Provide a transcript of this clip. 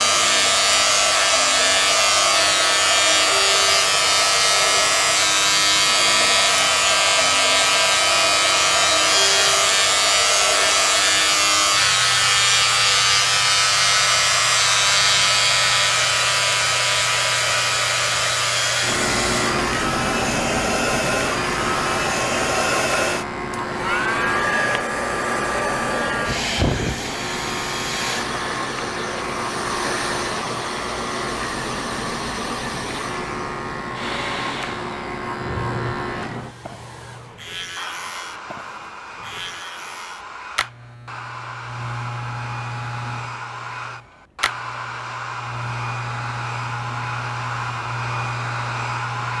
(no speech)